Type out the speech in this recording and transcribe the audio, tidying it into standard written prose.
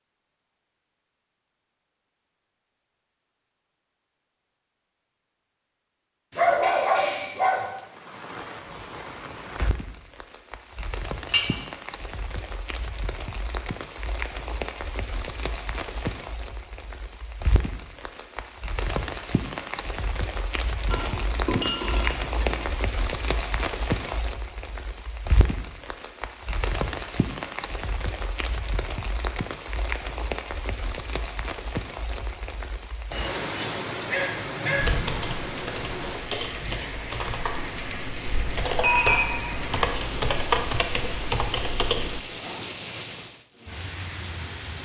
(no speech)